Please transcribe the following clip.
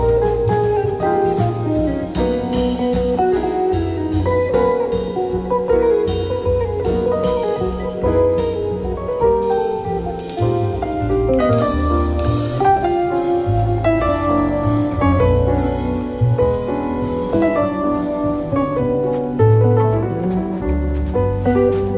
(no speech)